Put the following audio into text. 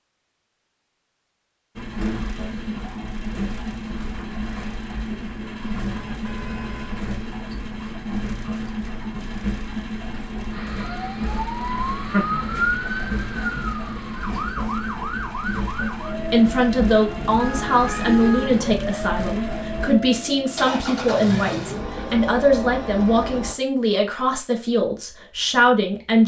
In front of the almshouse and the lunatic asylum could be seen some people in white, and others like them walking singly across the fields, shouting and